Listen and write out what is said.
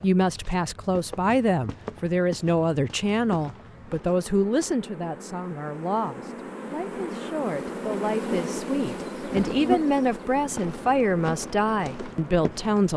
You must pass close by them, for there is no other channel. But those who listen to that song are lost. Life is short, though life is sweet, and even men of brass and fire must die and build towns